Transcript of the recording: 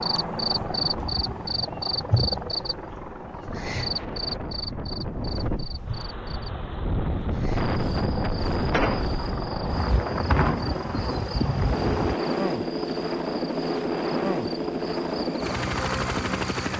(no speech)